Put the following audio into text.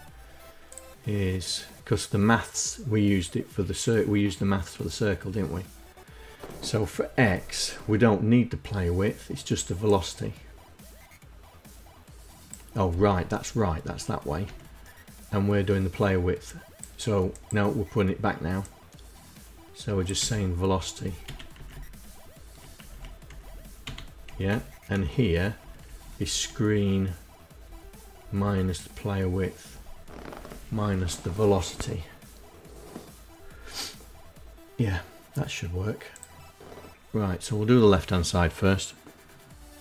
is because the maths, we used the maths for the circle, didn't we? So for x, we don't need the plane width, it's just the velocity. Oh right, that's that way. And we're doing the player width. So now we're putting it back now. So we're just saying velocity. Yeah, and here is screen minus the player width minus the velocity. Yeah, that should work. Right, so we'll do the left hand side first.